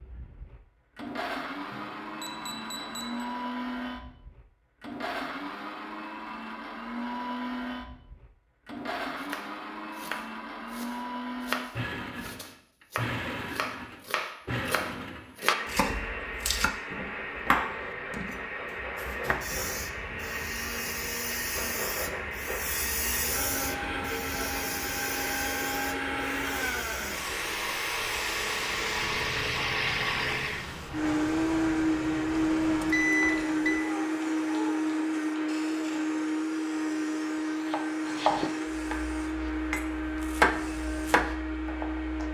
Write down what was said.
(no speech)